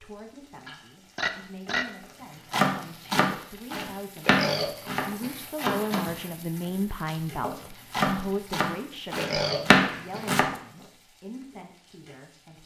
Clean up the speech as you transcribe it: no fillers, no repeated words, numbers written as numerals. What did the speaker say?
Toward the boundary and making an ascent of 3,000 feet, you reach the lower margin of the main pine belt, composed of great sugar pine, yellow pine, incense cedar, and